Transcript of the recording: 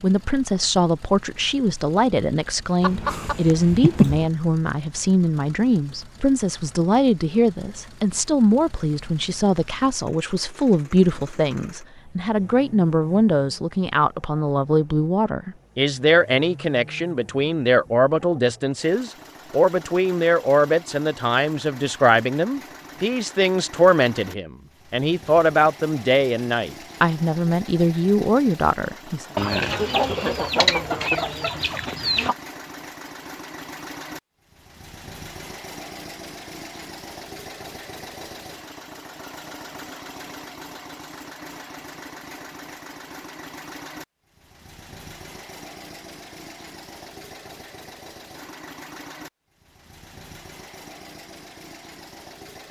When the princess saw the portrait, she was delighted and exclaimed, "It is indeed the man whom I have seen in my dreams." The princess was delighted to hear this, and still more pleased when she saw the castle, which was full of beautiful things, and had a great number of windows looking out upon the lovely blue water. "Is there any connection between their orbital distances, or between their orbits and the times of describing them?" These things tormented him, and he thought about them day and night. "I have never met either you or your daughter," he said.